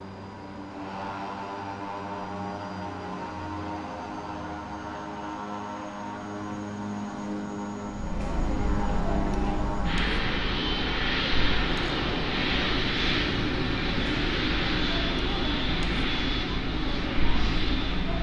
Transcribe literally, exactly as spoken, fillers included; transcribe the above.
(no speech)